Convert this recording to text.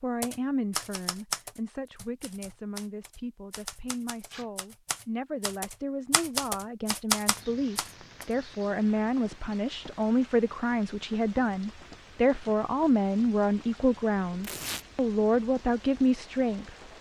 For I am infirm, and such wickedness among this people doth pain my soul. Nevertheless, there was no law against a man's belief. Therefore a man was punished only for the crimes which he had done. Therefore all men were on equal ground. O Lord, wilt thou give me strength?